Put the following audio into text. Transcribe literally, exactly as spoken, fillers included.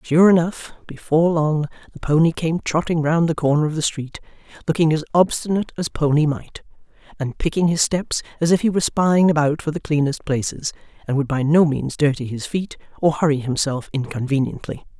Sure enough, before long, the pony came trotting round the corner of the street, looking as obstinate as pony might, and picking his steps as if he were spying about for the cleanest places, and would by no means dirty his feet or hurry himself inconveniently.